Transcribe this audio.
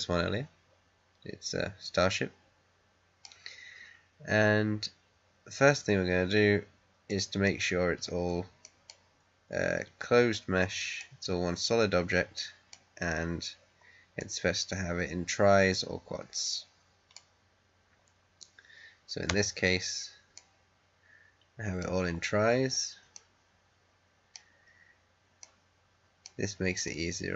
one earlier. It's Starship. And the first thing we're going to do is to make sure it's all closed mesh, it's all one solid object, and it's best to have it in tris or quads. So in this case, I have it all in tris. This makes it easier